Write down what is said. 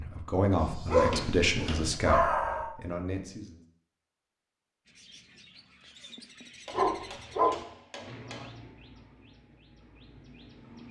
of going off on an expedition as a scout and on Nancy's.